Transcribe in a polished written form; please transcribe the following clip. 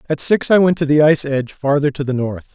At 6, I went to the ice edge farther to the north.